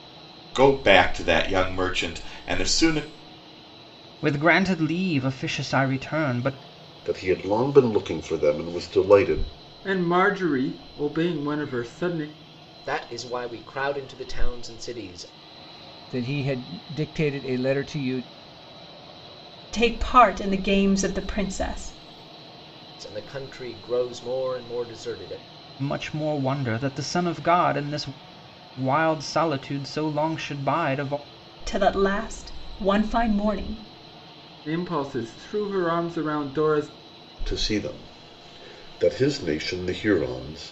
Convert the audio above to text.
Go back to that young merchant, and as soon... With granted leave officious I return, but he had long been looking for them and was delighted. And Marjorie, obeying one of her suddenly... That is why we crowd into the towns and cities. That he had dictated a letter to you. Take part in the games of the princess. And the country grows more and more deserted. Much more wonder that the Son of God in this wild solitude so long should bide of all. Till at last, one fine morning, impulses threw her arms around Dora's to see them, that his nation, the Hurons,